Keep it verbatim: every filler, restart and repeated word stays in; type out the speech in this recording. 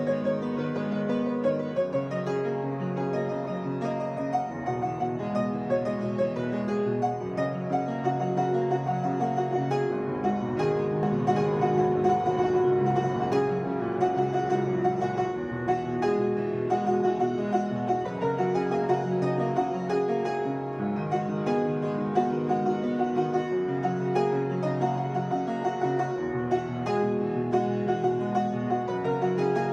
(no speech)